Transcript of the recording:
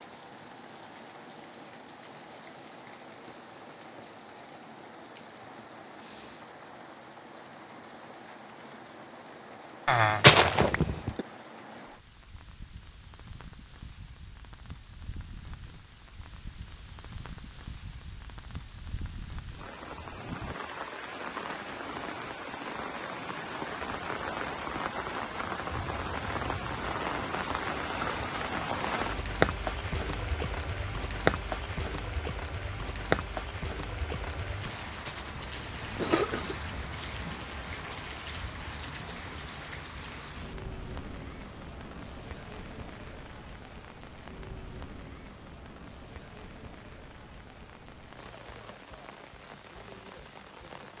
(no speech)